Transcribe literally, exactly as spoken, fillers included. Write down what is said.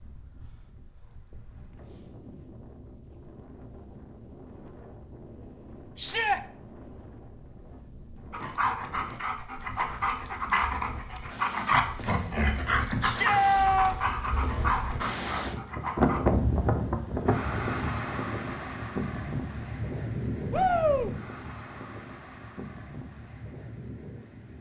Shit!